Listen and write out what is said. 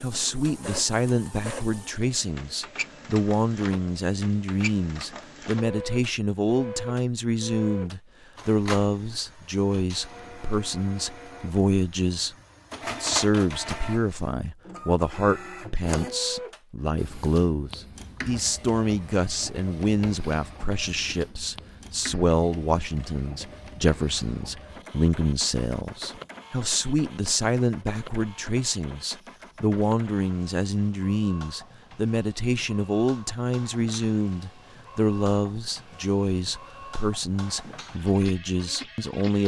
How sweet the silent backward tracings, the wanderings as in dreams, the meditation of old times resumed, their loves, joys, persons, voyages. It serves to purify, while the heart pants, life glows. These stormy gusts and winds waft precious ships, swelled Washingtons, Jeffersons, Lincoln's sails. How sweet the silent backward tracings, the wanderings as in dreams, the meditation of old times resumed, their loves, joys, persons, voyages. Only